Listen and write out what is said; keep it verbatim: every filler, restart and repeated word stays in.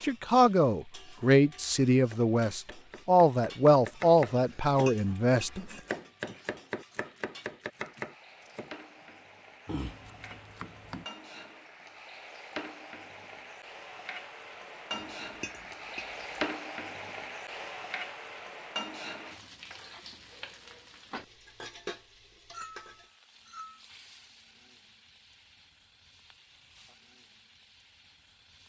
Chicago, great city of the West, all that wealth, all that power invest.